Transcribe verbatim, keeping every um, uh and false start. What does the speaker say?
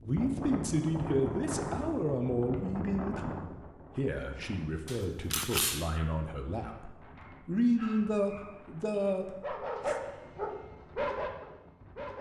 We've been sitting here this hour or more reading... Here she referred to the book lying on her lap. Reading the... the...